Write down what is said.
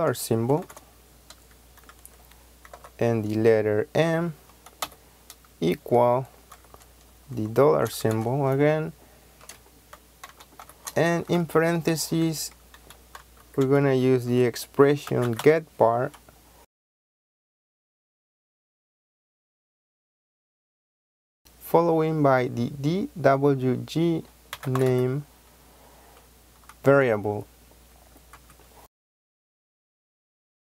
dollar symbol and the letter M equal the dollar symbol again, and in parentheses we're gonna use the expression get bar following by the DWG name variable.